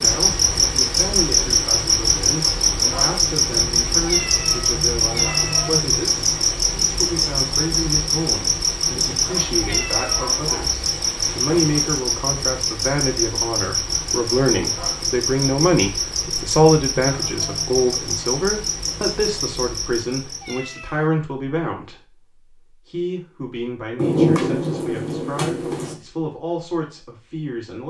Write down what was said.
Now, the examinators have to look in and ask of them in turn which of their lives was pleasantest. This will be found praising his own and depreciating that of others. The moneymaker will contrast the vanity of honor or of learning, as they bring no money, with the solid advantages of gold and silver. Let this the sort of prison in which the tyrant will be bound. He who, being by nature such as we have described, is full of all sorts of fears and